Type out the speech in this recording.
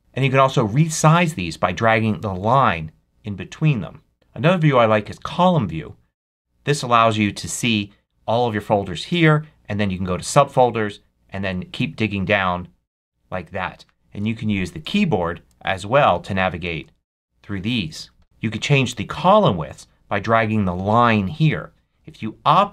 And you can also resize these by dragging the line in between them. Another view I like is column view. This allows you to see all of your folders here, and then you can go to subfolders and then keep digging down like that. And you can use the keyboard as well to navigate through these. You could change the column width by dragging the line here. If you opt